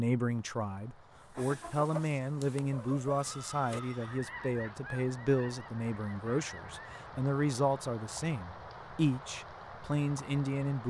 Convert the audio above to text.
neighboring tribe, or tell a man living in bourgeois society that he has failed to pay his bills at the neighboring grocer's, and the results are the same. Each, Plains Indian and